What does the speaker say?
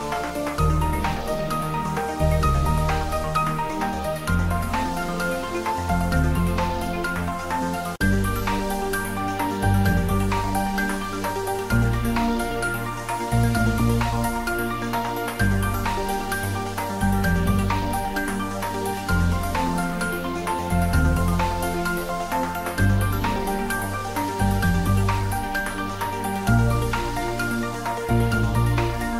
(no speech)